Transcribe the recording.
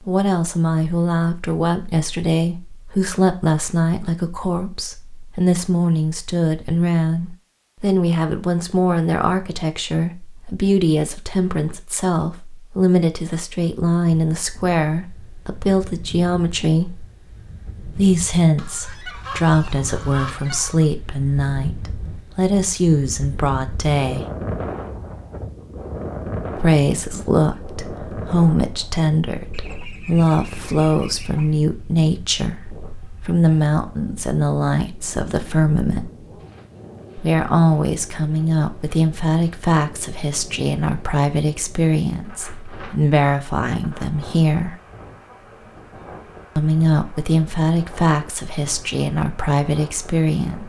What else am I who laughed or wept yesterday, who slept last night like a corpse, and this morning stood and ran? Then we have it once more in their architecture, a beauty as of temperance itself, limited to the straight line and the square, a builded geometry. These hints, dropped as it were from sleep and night, let us use in broad day. Praise is looked, homage tendered, love flows from mute nature, from the mountains and the lights of the firmament. We are always coming up with the emphatic facts of history in our private experience, and verifying them here. Coming up with the emphatic facts of history in our private experience,